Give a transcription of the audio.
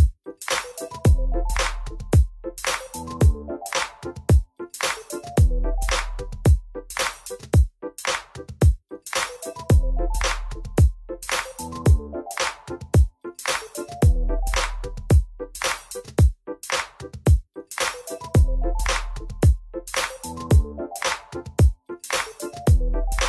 (no speech)